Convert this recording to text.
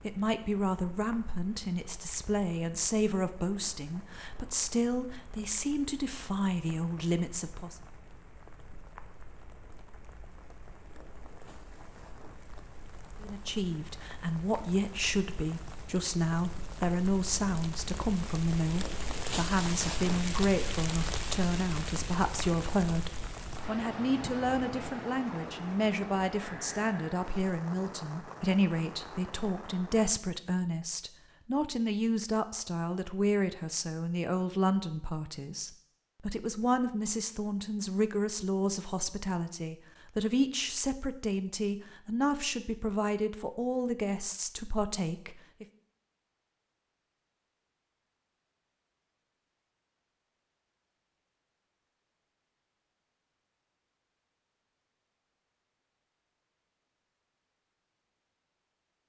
It might be rather rampant in its display and savour of boasting, but still they seem to defy the old limits of possibility. Achieved, and what yet should be. Just now there are no sounds to come from the mill. The hands have been ungrateful enough to turn out, as perhaps you have heard. One had need to learn a different language and measure by a different standard up here in Milton. At any rate, they talked in desperate earnest, not in the used-up style that wearied her so in the old London parties. But it was one of Mrs. Thornton's rigorous laws of hospitality that of each separate dainty enough should be provided for all the guests to partake.